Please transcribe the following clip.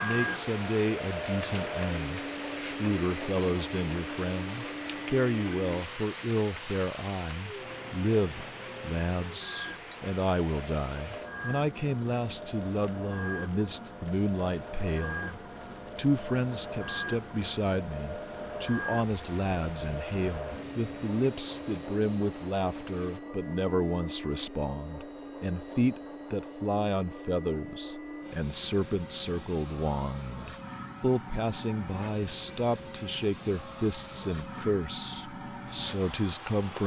Make someday a decent end. Shrewder fellows than your friend. Fare you well, for ill fare I. Live, lads, and I will die. When I came last to Ludlow, amidst the moonlight pale, 2 friends kept step beside me, 2 honest lads in hail, with the lips that brim with laughter, but never once respond, and feet that fly on feathers, and serpent-circled wand. Full passing by stopped to shake their fists and curse. So 'tis come from